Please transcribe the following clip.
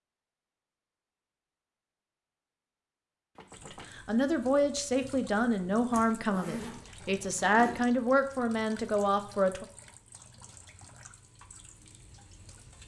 Another voyage safely done and no harm come of it. It's a sad kind of work for a man to go off for a